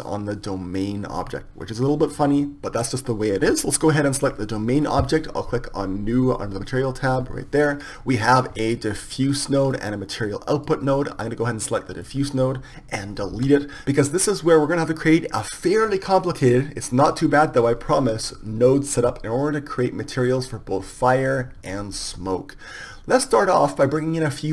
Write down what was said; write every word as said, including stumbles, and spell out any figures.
on the domain object, which is a little bit funny, but that's just the way it is. Let's go ahead and select the domain object. I'll click on new under the material tab right there. We have a diffuse node and a material output node. I'm going to go ahead and select the diffuse node and delete it, because this is where we're going to have to create a fairly complicated, it's not too bad though, I promise, node setup in order to create materials for both fire and smoke. Let's start off by bringing in a few